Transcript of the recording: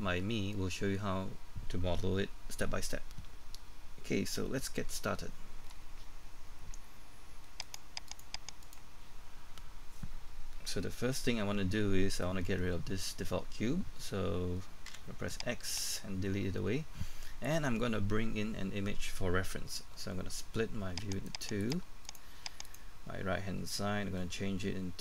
me will show you how to model it step by step. Okay, so let's get started. So the first thing I want to do is I want to get rid of this default cube. So I'll press X and delete it away. And I'm going to bring in an image for reference. So I'm going to split my view into two. My right hand side, I'm going to change it into